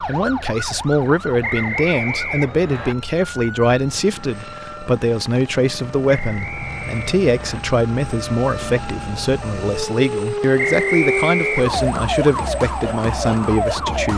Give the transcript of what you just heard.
In one case, a small river had been dammed and the bed had been carefully dried and sifted, but there was no trace of the weapon, and TX had tried methods more effective and certainly less legal. You're exactly the kind of person I should have expected my son Beavis to choose.